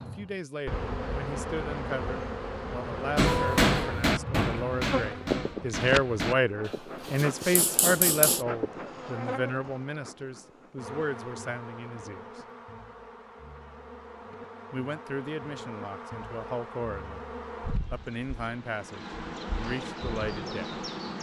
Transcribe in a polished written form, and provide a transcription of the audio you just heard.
A few days later, when he stood uncovered, while the last servant pronounced on the Lord's grave, his hair was whiter, and his face hardly less old than the venerable ministers whose words were sounding in his ears. We went through the admission locks into a hall corridor, up an incline passage, and reached the lighted deck.